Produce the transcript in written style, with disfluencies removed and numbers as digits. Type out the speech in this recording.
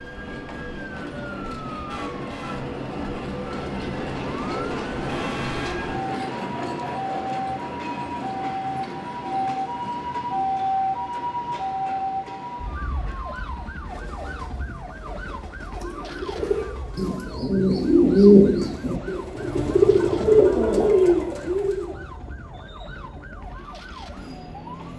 (no speech)